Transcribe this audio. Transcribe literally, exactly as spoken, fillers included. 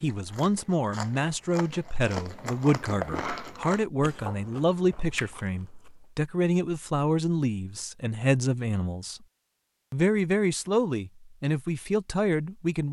He was once more Mastro Geppetto, the woodcarver, hard at work on a lovely picture frame, decorating it with flowers and leaves and heads of animals. Very, very slowly, and if we feel tired, we can